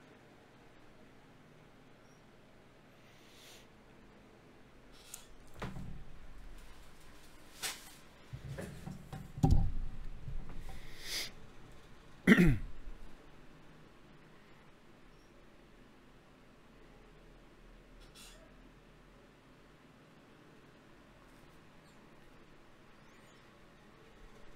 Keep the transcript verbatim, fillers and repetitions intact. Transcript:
(no speech)